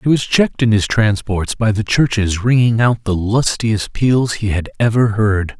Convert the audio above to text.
He was checked in his transports by the churches ringing out the lustiest peals he had ever heard.